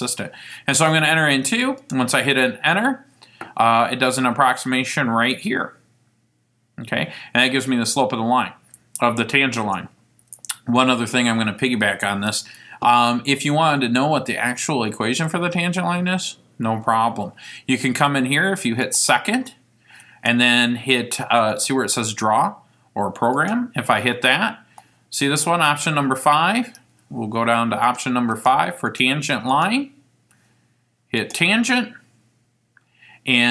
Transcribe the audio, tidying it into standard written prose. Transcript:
consistent. And so I'm going to enter in 2. Once I hit an enter, it does an approximation right here. Okay, and that gives me the slope of the line, of the tangent line. One other thing I'm going to piggyback on this. If you wanted to know what the actual equation for the tangent line is, no problem. You can come in here if you hit second and then hit, see where it says draw or program. If I hit that, see this one, option number 5. We'll go down to option number 5 for tangent line. Hit tangent. And